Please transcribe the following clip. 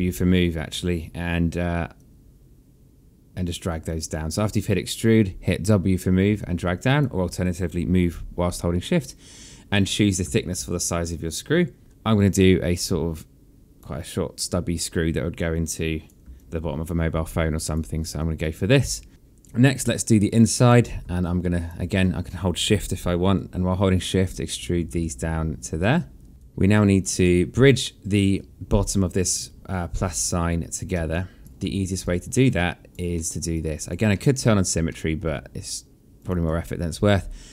for move actually, and just drag those down. So after you've hit extrude, hit W for move and drag down, or alternatively move whilst holding shift, and choose the thickness for the size of your screw. I'm going to do a sort of quite a short stubby screw that would go into the bottom of a mobile phone or something, so I'm going to go for this. Next, let's do the inside, and I'm going to, again, I can hold shift if I want, and while holding shift, extrude these down to there. We now need to bridge the bottom of this plus sign together. The easiest way to do that is to do this. Again, I could turn on symmetry, but it's probably more effort than it's worth.